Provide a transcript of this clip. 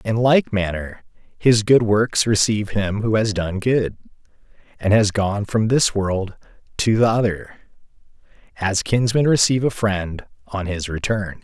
In like manner, his good works receive him who has done good, and has gone from this world to the other, as kinsmen receive a friend on his return.